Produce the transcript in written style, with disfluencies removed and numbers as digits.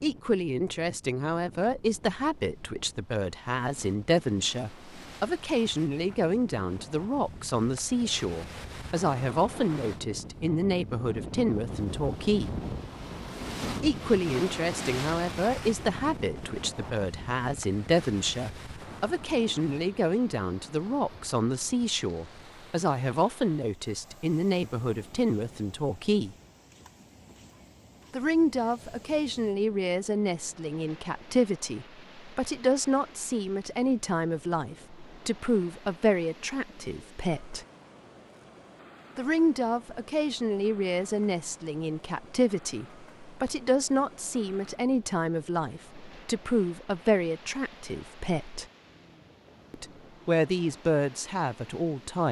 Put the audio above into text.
Equally interesting, however, is the habit which the bird has in Devonshire of occasionally going down to the rocks on the seashore, as I have often noticed in the neighbourhood of Teignmouth and Torquay. Equally interesting, however, is the habit which the bird has in Devonshire of occasionally going down to the rocks on the seashore, as I have often noticed in the neighbourhood of Teignmouth and Torquay. The ringdove occasionally rears a nestling in captivity, but it does not seem at any time of life to prove a very attractive pet. The ringdove occasionally rears a nestling in captivity, but it does not seem at any time of life to prove a very attractive pet. Where these birds have at all times